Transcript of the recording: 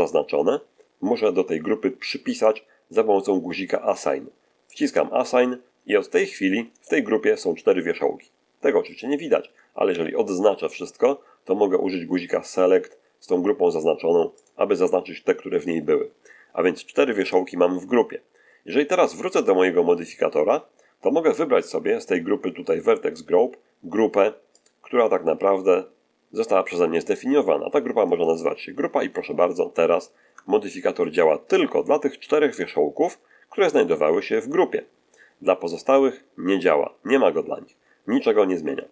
zaznaczone, można do tej grupy przypisać za pomocą guzika Assign. Wciskam Assign i od tej chwili w tej grupie są 4 wierzchołki. Tego oczywiście nie widać, ale jeżeli odznaczę wszystko, to mogę użyć guzika Select z tą grupą zaznaczoną, aby zaznaczyć te, które w niej były. A więc 4 wierzchołki mam w grupie. Jeżeli teraz wrócę do mojego modyfikatora, to mogę wybrać sobie z tej grupy tutaj Vertex Group grupę, która tak naprawdę została przeze mnie zdefiniowana. Ta grupa może nazywać się grupa i proszę bardzo, teraz modyfikator działa tylko dla tych 4 wierzchołków, które znajdowały się w grupie. Dla pozostałych nie działa, nie ma go dla nich. Niczego nie zmienia.